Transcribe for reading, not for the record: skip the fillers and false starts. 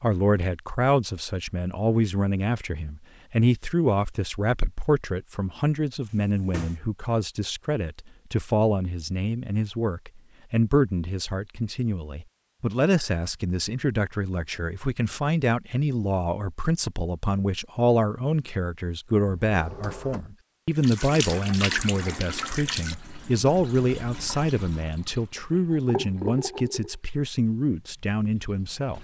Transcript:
Our Lord had crowds of such men always running after him, and he threw off this rapid portrait from hundreds of men and women who caused discredit to fall on his name and his work, and burdened his heart continually. But let us ask in this introductory lecture if we can find out any law or principle upon which all our own characters, good or bad, are formed. Even the Bible, and much more the best preaching, is all really outside of a man till true religion once gets its piercing roots down into himself.